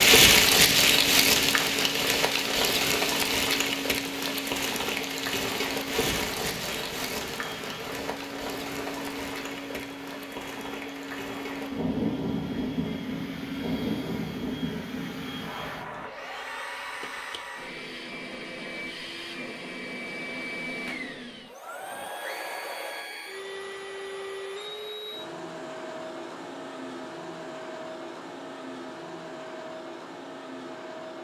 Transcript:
(no speech)